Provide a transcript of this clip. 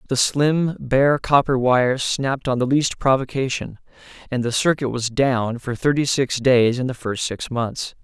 The slim, bare copper wire snapped on the least provocation, and the circuit was down for 36 days in the first 6 months.